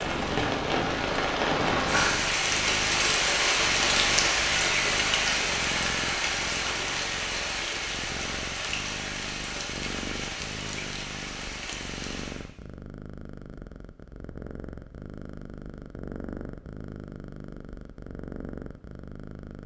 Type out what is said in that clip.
(no speech)